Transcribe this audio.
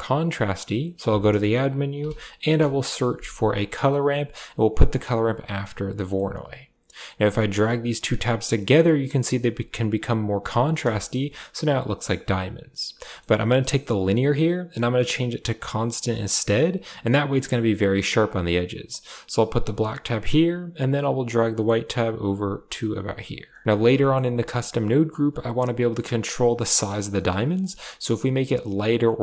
contrasty. So I'll go to the add menu and I will search for a color ramp, and we'll put the color ramp after the Voronoi. Now if I drag these two tabs together, you can see they can become more contrasty, so now it looks like diamonds. But I'm going to take the linear here and I'm going to change it to constant instead, and that way it's going to be very sharp on the edges. So I'll put the black tab here and then I will drag the white tab over to about here. Now later on in the custom node group, I want to be able to control the size of the diamonds. So if we make it lighter or